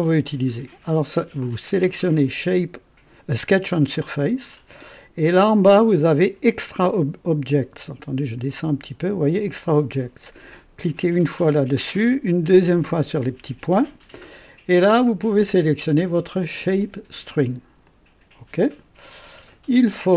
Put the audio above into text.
On va utiliser. Alors ça, vous sélectionnez Shape, Sketch on Surface, et là en bas vous avez Extra Objects. Attendez, je descends un petit peu, vous voyez Extra Objects. Cliquez une fois là-dessus, une deuxième fois sur les petits points, et là vous pouvez sélectionner votre Shape String. Ok. Il faut